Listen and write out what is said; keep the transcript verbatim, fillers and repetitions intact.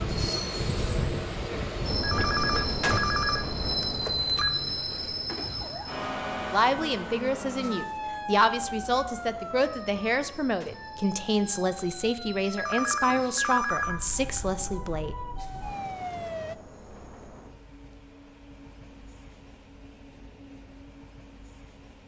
Lively and vigorous as in youth. The obvious result is that the growth of the hair is promoted. Contains Leslie Safety Razor and Spiral Stropper and six Leslie Blade.